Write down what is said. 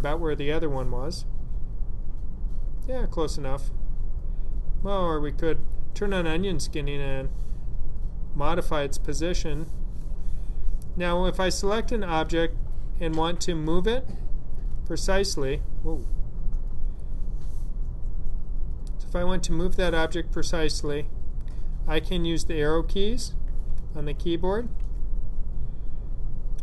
About where the other one was. Yeah, close enough. Well, or we could turn on onion skinning and modify its position. Now if I select an object and want to move it precisely, whoa. So if I want to move that object precisely, I can use the arrow keys on the keyboard